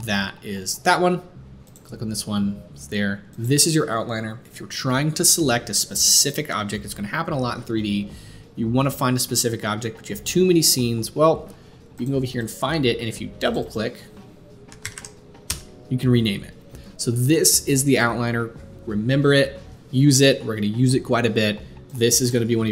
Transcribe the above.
that is that one. Click on this one, it's there. This is your outliner. If you're trying to select a specific object, it's gonna happen a lot in 3D. You wanna find a specific object, but you have too many scenes. Well, you can go over here and find it, and if you double click, you can rename it. So this is the outliner. Remember it, use it. We're gonna use it quite a bit. This is gonna be one of